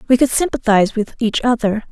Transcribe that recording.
We could sympathize with each other.